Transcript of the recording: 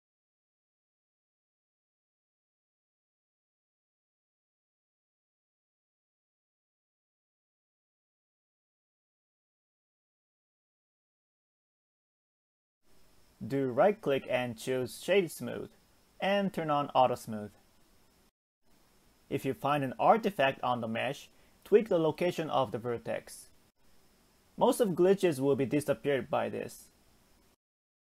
Do right-click and choose Shade Smooth, and turn on Auto Smooth. If you find an artifact on the mesh, tweak the location of the vertex. Most of glitches will be disappeared by this.